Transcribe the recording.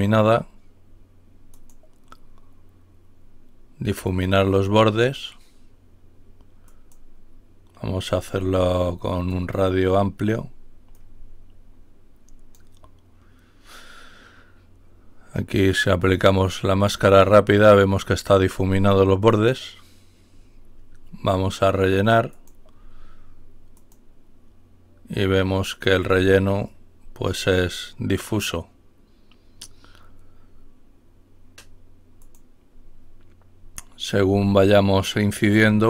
difuminar los bordes. Vamos a hacerlo con un radio amplio. Aquí, si aplicamos la máscara rápida, vemos que está difuminado los bordes. Vamos a rellenar y vemos que el relleno pues es difuso. Según vayamos incidiendo,